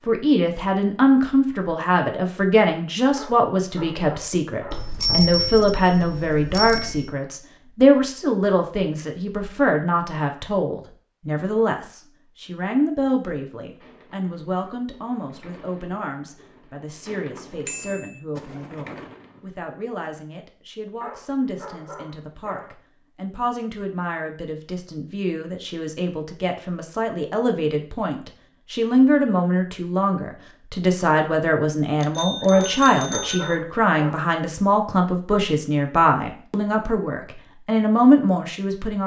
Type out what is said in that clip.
For Edith had an uncomfortable habit of forgetting just what was to be kept secret, and though Philip had no very dark secrets, there were still little things that he preferred not to have told. Nevertheless, she rang the bell bravely, and was welcomed almost with open arms by the serious-faced servant who opened the door. Without realizing it, she had walked some distance into the park, and pausing to admire a bit of distant view that she was able to get from a slightly elevated point, she lingered a moment or two longer to decide whether it was an animal or a child that she heard crying behind a small clump of bushes near by. Holding up her work, and in a moment more she was putting on